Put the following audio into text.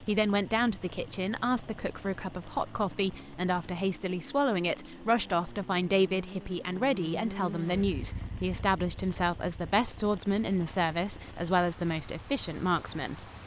He then went down to the kitchen, asked the cook for a cup of hot coffee, and after hastily swallowing it, rushed off to find David, Hippy and Reddy and tell them the news. He established himself as the best swordsman in the service, as well as the most efficient marksman.